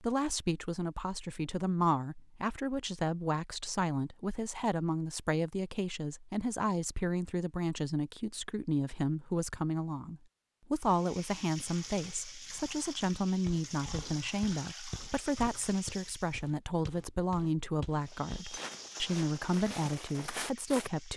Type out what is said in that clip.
The last speech was an apostrophe to the Mar, after which Zeb waxed silent, with his head among the spray of the acacias, and his eyes peering through the branches in acute scrutiny of him who was coming along. Withal it was a handsome face, such as a gentleman need not have been ashamed of, but for that sinister expression that told of its belonging to a blackguard. In the recumbent attitude, had still kept